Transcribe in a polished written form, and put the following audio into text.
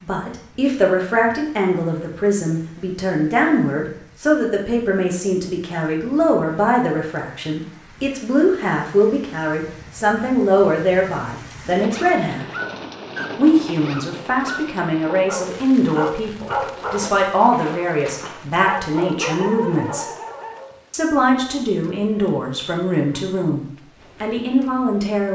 But if the refracting angle of the prism be turned downward, so that the paper may seem to be carried lower by the refraction, its blue half will be carried something lower thereby than its red half. We humans are fast becoming a race of indoor people, despite all the various back-to-nature movements obliged to do indoors from room to room, and he involuntarily